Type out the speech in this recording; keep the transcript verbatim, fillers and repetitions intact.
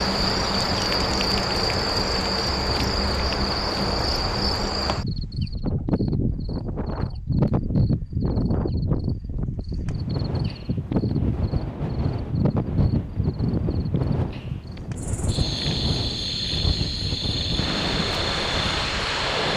(no speech)